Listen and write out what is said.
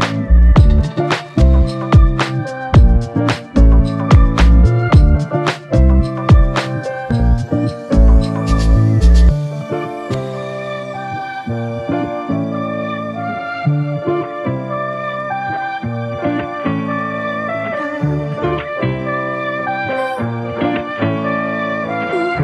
(no speech)